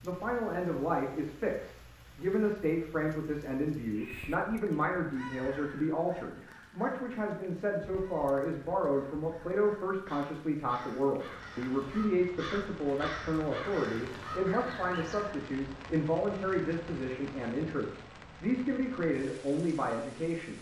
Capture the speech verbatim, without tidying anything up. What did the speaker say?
The final end of life is fixed. Given the state framed with this end in view, not even minor details are to be altered. Much which has been said so far is borrowed from what Plato first consciously taught the world. He repudiates the principle of external authority and must find a substitute in voluntary disposition and interest. These can be created only by education.